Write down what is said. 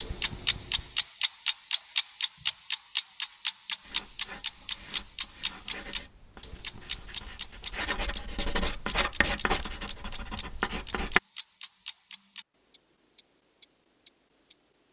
(no speech)